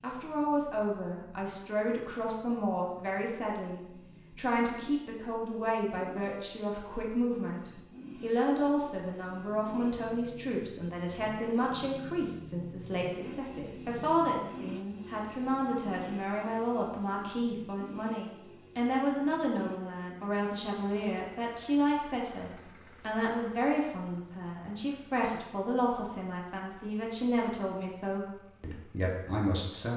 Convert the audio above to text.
After all was over, I strode across the moors very steadily, trying to keep the cold away by virtue of quick movement. He learned also the number of Montoni's troops, and that it had been much increased since his late successes. Her father, it seems, had commanded her to marry my lord, the Marquis, for his money. And there was another nobleman, or else a chevalier, that she liked better, and that was very fond of her, and she fretted for the loss of him, I fancy, but she never told me so. Yet I must say